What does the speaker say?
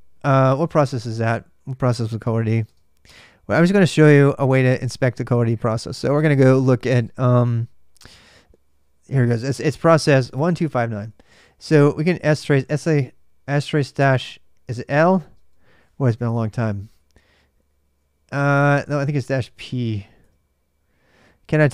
What process is that? What process with color D? Well, I'm just going to show you a way to inspect the color D process. So we're going to go look at, here it goes. It's process 1259. So we can strace dash, is it L? Boy, it's been a long time. No, I think it's dash P. Can I